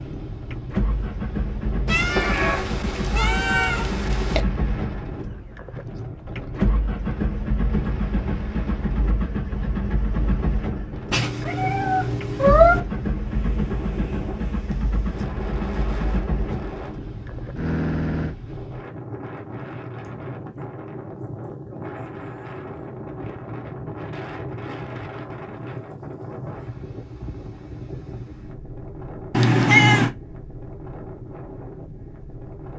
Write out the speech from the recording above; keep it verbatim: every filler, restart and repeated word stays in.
(no speech)